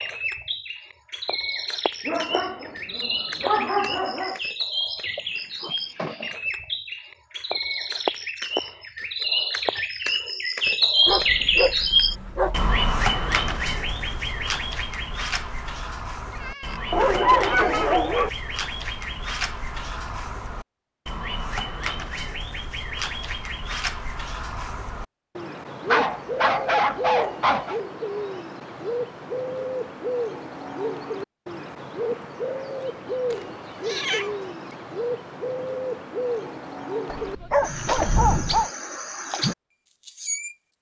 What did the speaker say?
(no speech)